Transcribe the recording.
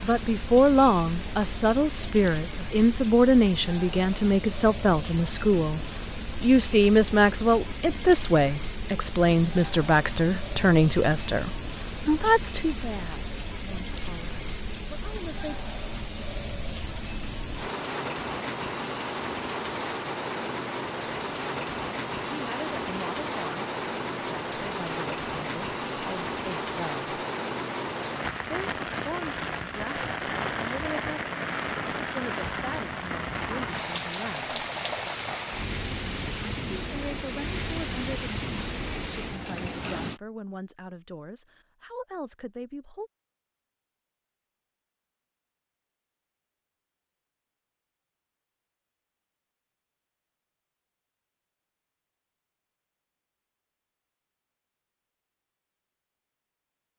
But before long, a subtle spirit of insubordination began to make itself felt in the school. "You see, Miss Maxwell, it's this way," explained Mr. Baxter, turning to Esther. "Now that's too bad," warned Paula. "But I am afraid..." "You had it at the model farm," Jasper by way of comfort. Paula's face fell. "There's Thornton Lassie in the middle of that farm. One of the fattest Northern Indians in the land." "There is a ranchboard under the tree," she confided to Jasper when once out of doors. "How else could they be holding?"